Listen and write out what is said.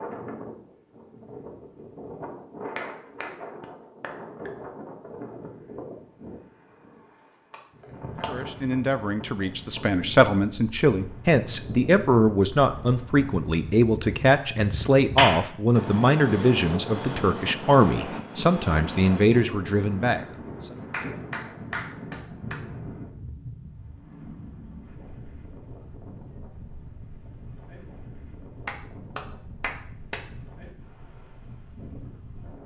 perished in endeavoring to reach the Spanish settlements in Chile. Hence, the emperor was not unfrequently able to catch and slay off one of the minor divisions of the Turkish army. Sometimes the invaders were driven back.